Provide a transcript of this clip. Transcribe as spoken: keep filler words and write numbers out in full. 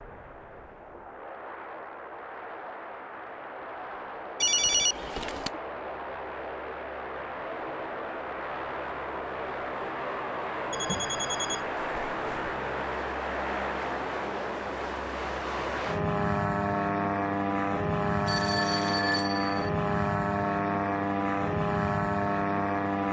(no speech)